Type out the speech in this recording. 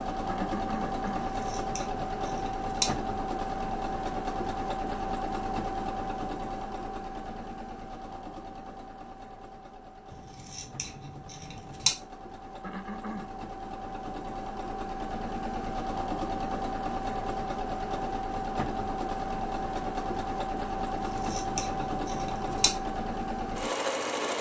(no speech)